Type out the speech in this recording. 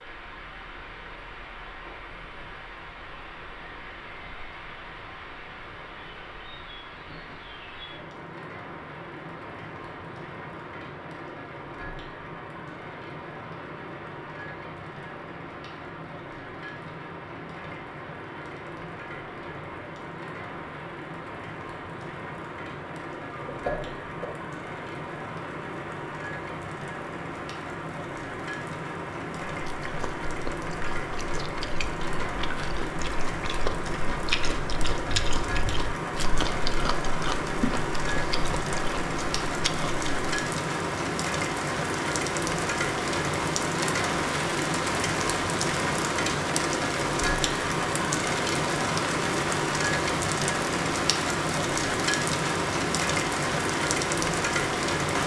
(no speech)